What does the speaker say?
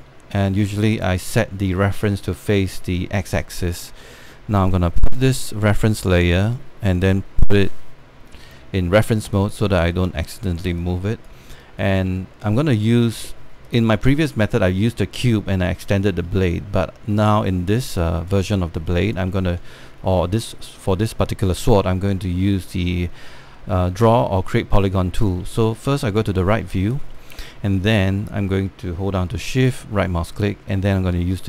and usually I set the reference to face the x-axis. Now I'm gonna put this reference layer and then put it in reference mode so that I don't accidentally move it. And I'm gonna use, in my previous method I used a cube and I extended the blade, but now in this version of the blade I'm gonna, for this particular sword, I'm going to use the draw or create polygon tool. So first I go to the right view, and then I'm going to hold down to shift, right mouse click, and then I'm going to use the